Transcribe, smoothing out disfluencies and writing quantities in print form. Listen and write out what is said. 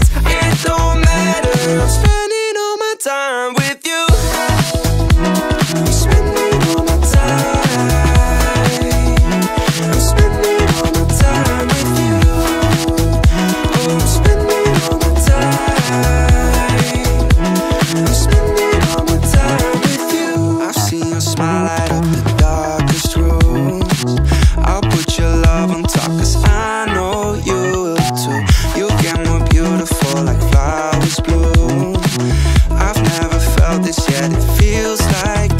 It don't matter, I'm spending all my time with you. I'm spending all my time. I'm spending all my time with you. Oh, I'm spending all my time. I'm spending all my time with you. I've seen your smile light up the darkest rooms. I'll put your love on top, 'cause I know you will too. You get more beautiful like flowers bloom. I've never felt this yet, it feels like